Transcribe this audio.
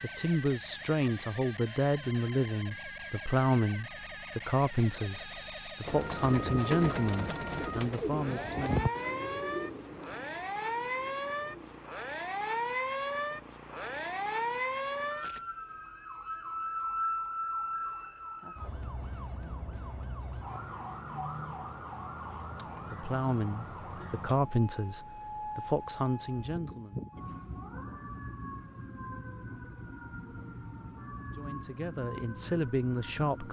The timbers strain to hold the dead and the living, the ploughmen, the carpenters, the fox-hunting gentlemen, and the farmer's slaves. The ploughmen, the carpenters, the fox-hunting gentlemen join together in syllabing the sharp